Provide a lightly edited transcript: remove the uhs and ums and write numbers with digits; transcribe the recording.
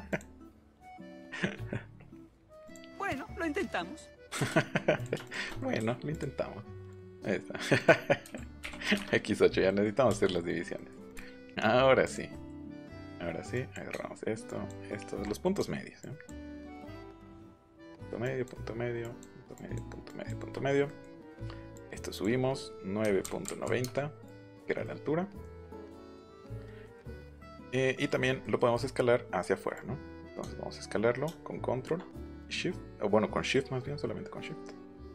Bueno, lo intentamos. Bueno, lo intentamos. Ahí está. X8, ya necesitamos hacer las divisiones. Ahora sí. Ahora sí, agarramos esto, los puntos medios, ¿eh? Punto medio, punto medio, punto medio, punto medio, punto medio. Esto subimos 9.90, que era la altura. Y también lo podemos escalar hacia afuera, ¿no? Entonces vamos a escalarlo con Control, Shift, o bueno, con Shift más bien, solamente con Shift.